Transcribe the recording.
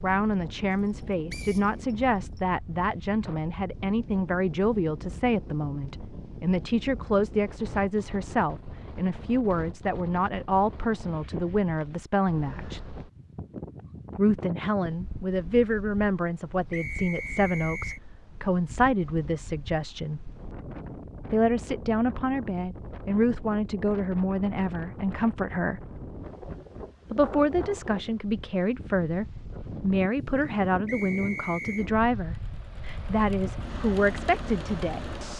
frown on the chairman's face did not suggest that that gentleman had anything very jovial to say at the moment, and the teacher closed the exercises herself in a few words that were not at all personal to the winner of the spelling match. Ruth and Helen, with a vivid remembrance of what they had seen at Sevenoaks, coincided with this suggestion. They let her sit down upon her bed, and Ruth wanted to go to her more than ever and comfort her. But before the discussion could be carried further, Mary put her head out of the window and called to the driver. "That is, who we're expected today."